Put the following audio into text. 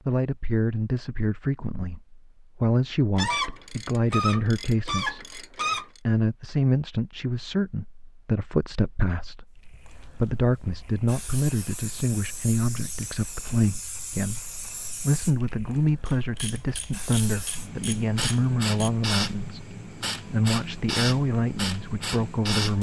The light appeared and disappeared frequently, while as she watched, it glided under her casements, and at the same instant she was certain that a footstep passed. But the darkness did not permit her to distinguish any object except the flame. Again, listened with a gloomy pleasure to the distant thunder that began to murmur along the mountains, and watched the arrowy lightnings which broke over the